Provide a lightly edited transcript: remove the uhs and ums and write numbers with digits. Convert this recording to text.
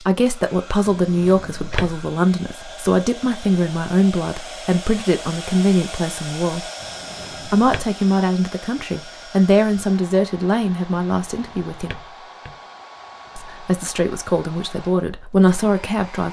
I guessed that what puzzled the New Yorkers would puzzle the Londoners, so I dipped my finger in my own blood and printed it on a convenient place on the wall. I might take him right out into the country, and there in some deserted lane have my last interview with him, as the street was called in which they boarded, when I saw a cab drive